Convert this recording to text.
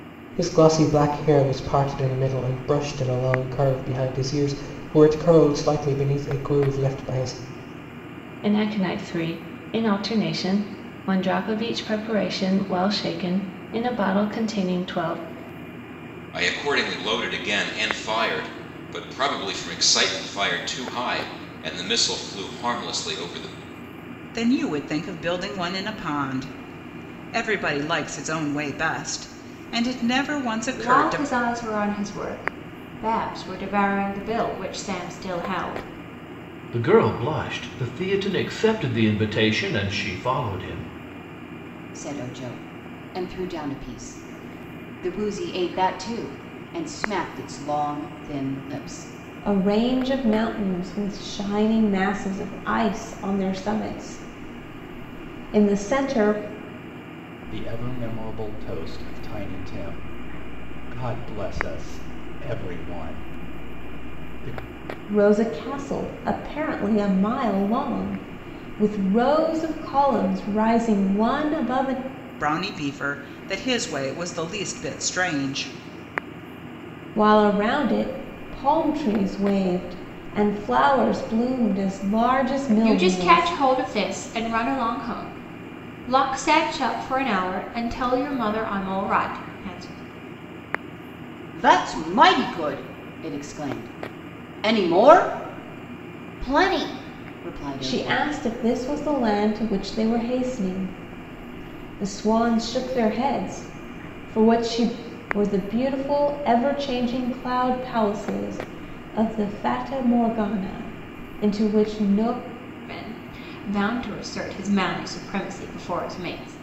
His glossy black hair was parted in the middle and brushed in a long curve behind his ears, where it curled slightly beneath a groove left by his... In aconite 3, in alternation, 1 drop of each preparation well shaken, in a bottle containing 12. I accordingly loaded again and fired, but probably from excitement fired too high, and the missile flew harmlessly over the... Then you would think of building one in a pond. Everybody likes his own way best, and it never once occurred to... While his eyes were on his work, Babs were devouring the bill which Sam still held. The girl blushed. The Theatin accepted the invitation, and she followed him, said Ojo, and threw down a piece. The Woozy ate that too, and smacked its long, thin lips. A range of mountains with shining masses of ice on their summits. In the center, the ever-memorable toast of Tiny Tim. God bless us, everyone. Rose a castle, apparently a mile long, with rows of columns rising one above another. Brownie Beaver that his way was the least bit strange. While around it, palm trees waved, and flowers bloomed as large as millwheels. You just catch hold of this and run along home. Lock Satch up for an hour and tell your mother I'm all right, answered. That's mighty good, it exclaimed. Any more? Plenty, replied She asked if this was the land to which they were hastening. The swans shook their heads, for what she were the beautiful, ever-changing cloud palaces of the Fata Morgana, into which no man bound to assert his manly supremacy before his mates.